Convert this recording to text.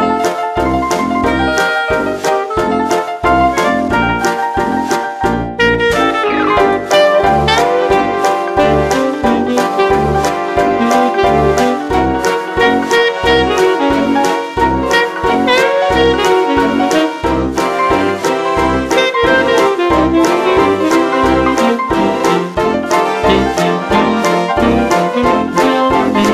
(no speech)